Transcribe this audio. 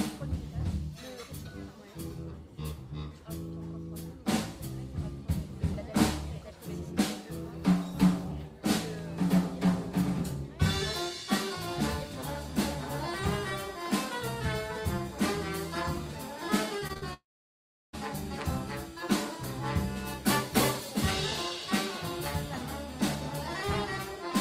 (no speech)